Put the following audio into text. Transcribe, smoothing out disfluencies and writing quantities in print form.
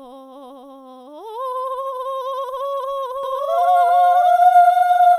(no speech)